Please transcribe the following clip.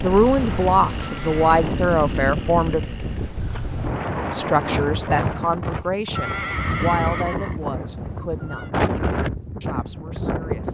The ruined blocks of the wide thoroughfare formed structures that the conflagration, wild as it was, could not penetrate. Shops were seriously